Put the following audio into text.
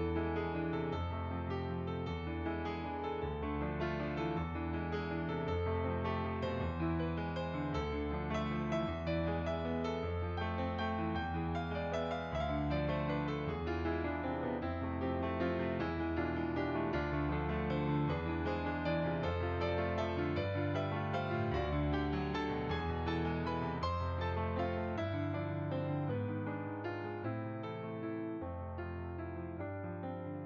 (no speech)